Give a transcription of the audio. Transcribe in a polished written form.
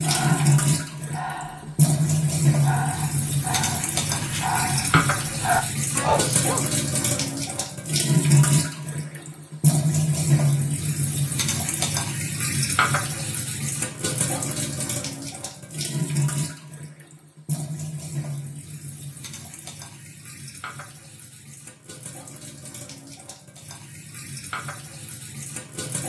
(no speech)